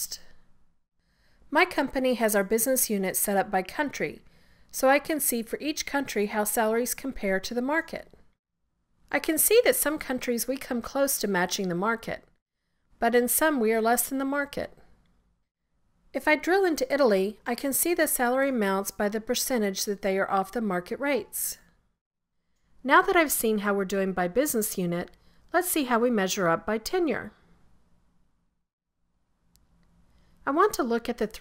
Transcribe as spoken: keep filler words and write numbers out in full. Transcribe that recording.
My company has our business units set up by country, so I can see for each country how salaries compare to the market. I can see that some countries we come close to matching the market, but in some we are less than the market. If I drill into Italy, I can see the salary amounts by the percentage that they are off the market rates. Now that I've seen how we're doing by business unit, let's see how we measure up by tenure. I want to look at the